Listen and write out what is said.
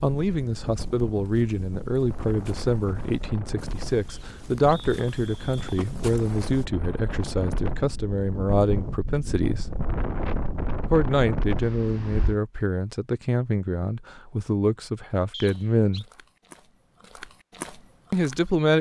On leaving this hospitable region in the early part of December 1866, the doctor entered a country where the Mzutu had exercised their customary marauding propensities. Toward night they generally made their appearance at the camping ground with the looks of half-dead men. His diplomatic